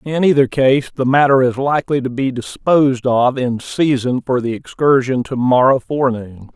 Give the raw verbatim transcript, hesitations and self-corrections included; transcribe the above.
In either case, the matter is likely to be disposed of in season for the excursion tomorrow forenoon.